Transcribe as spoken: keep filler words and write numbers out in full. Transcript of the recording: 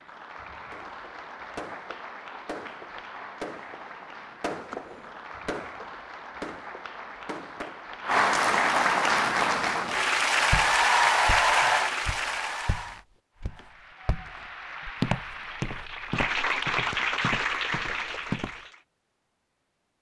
(no speech)